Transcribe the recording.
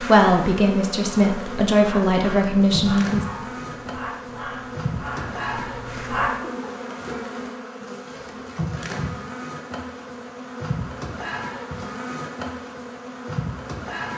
"Well," began Mr. Smith, a joyful light of recognition in his